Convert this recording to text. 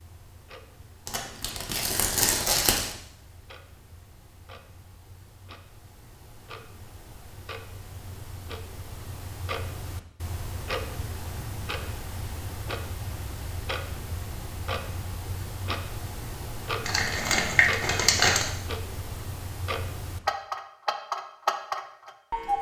(no speech)